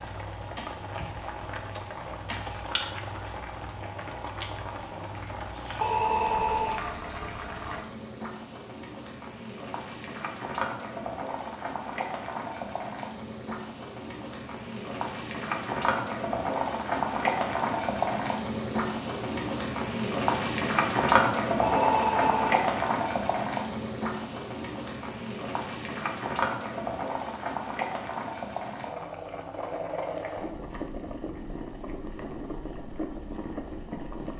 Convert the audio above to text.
(no speech)